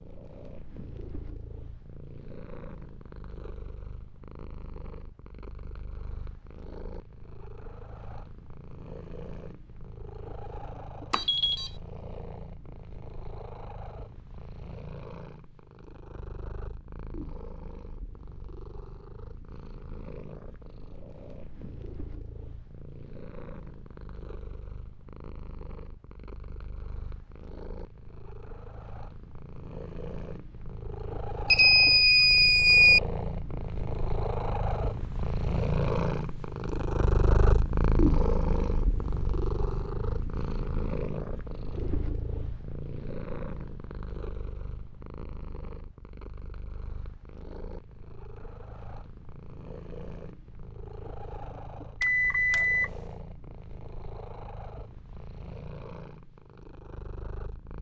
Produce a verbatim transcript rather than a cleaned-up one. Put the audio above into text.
(no speech)